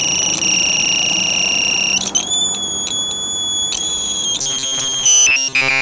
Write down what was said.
(no speech)